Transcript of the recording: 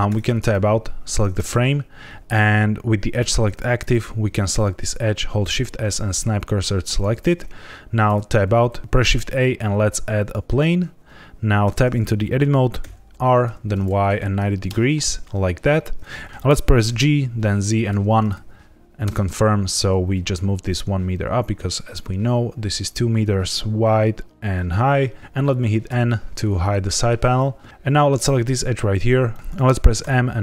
we can tab out, select the frame, and with the edge select active, we can select this edge, hold Shift S and snipe cursor to select it. Now tab out, press Shift A, and let's add a plane. Now tab into the edit mode, R, then Y and 90 degrees, like that. Let's press G, then Z and 1 and confirm. So we just move this 1 meter up because, as we know, this is 2 meters wide and high. And let me hit N to hide the side panel. And now let's select this edge right here, and let's press M and